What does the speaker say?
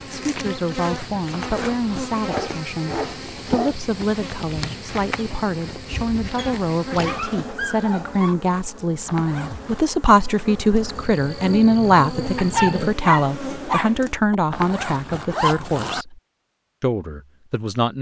Features are well-formed, but wearing a sad expression. The lips of livid color, slightly parted, showing a double row of white teeth set in a grim, ghastly smile. With this apostrophe to his critter ending in a laugh at the conceit of her tallow, the hunter turned off on the track of the third horse. Shoulder that was not